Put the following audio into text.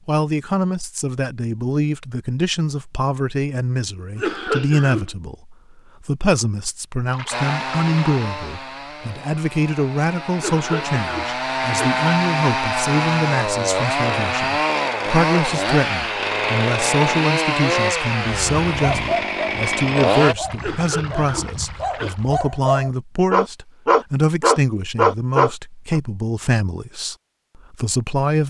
while the economists of that day believed the conditions of poverty and misery to be inevitable. The pessimists pronounced them unendurable and advocated a radical social change as the only hope of saving the masses from starvation. Progress is threatened unless social institutions can be so adjusted as to reverse the present process of multiplying the poorest and of extinguishing the most capable families. The supply of